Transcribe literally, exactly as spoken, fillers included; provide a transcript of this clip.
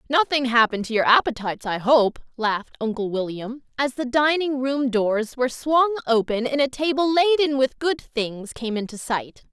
"Nothing happened to your appetites, I hope," laughed Uncle William, as the dining room doors were swung open and a table laden with good things came into sight.